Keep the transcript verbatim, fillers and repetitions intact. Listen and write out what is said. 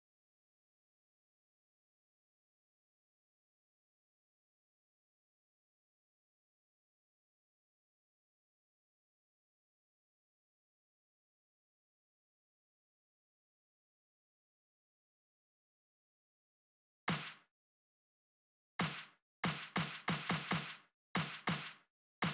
(no speech)